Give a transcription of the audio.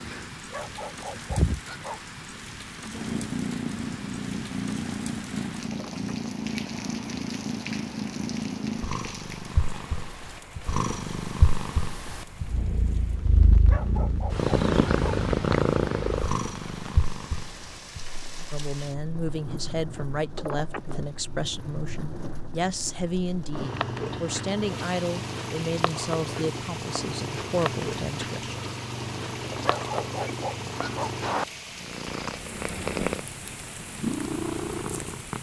Man, moving his head from right to left with an expressive motion. Yes, heavy indeed. For standing idle, they made themselves the accomplices of a horrible transgression.